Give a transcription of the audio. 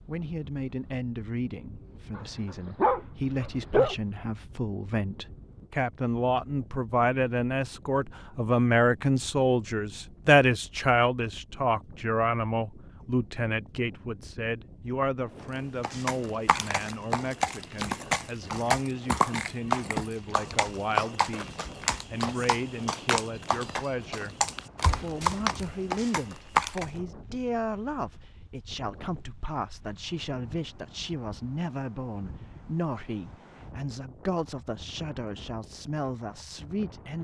When he had made an end of reading for the season, he let his passion have full vent. Captain Lawton provided an escort of American soldiers. "That is childish talk, Geronimo," Lieutenant Gatewood said. "You are the friend of no white man or Mexican as long as you continue to live like a wild beast and raid and kill at your pleasure." "For Marjorie Linden, for his dear love, it shall come to pass that she shall wish that she was never born, nor he, and the gods of the shadow shall smell the sweet and